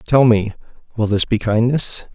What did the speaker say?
Tell me, will this be kindness?